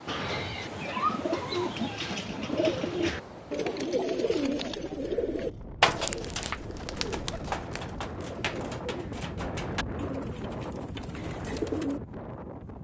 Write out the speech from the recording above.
(no speech)